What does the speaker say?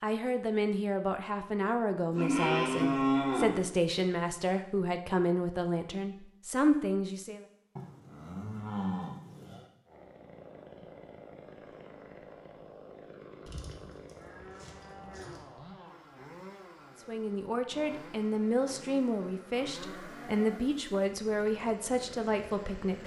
"I heard them in here about half an hour ago, Miss Allison," said the station master, who had come in with a lantern. "Some things you say..." Swing in the orchard, and the mill stream where we fished, and the beech woods where we had such delightful picnics.